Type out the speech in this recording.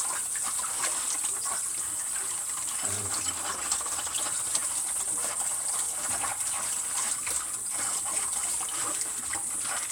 (no speech)